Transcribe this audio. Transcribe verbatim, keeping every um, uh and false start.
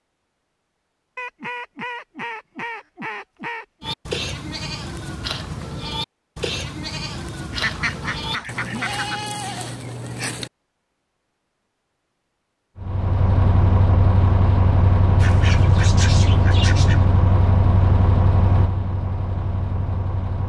(no speech)